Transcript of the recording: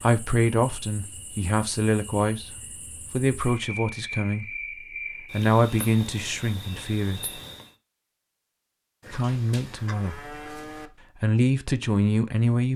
"I've prayed often," he half soliloquized, "for the approach of what is coming, and now I begin to shrink and fear it. Kind note tomorrow, and leave to join you anywhere you